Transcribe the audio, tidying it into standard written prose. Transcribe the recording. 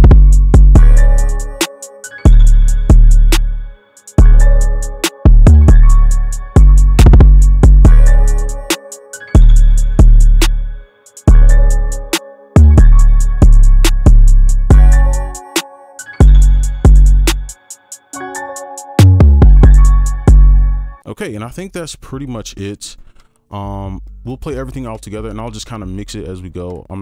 Okay, and I think that's pretty much it. We'll play everything all together and I'll just kind of mix it as we go.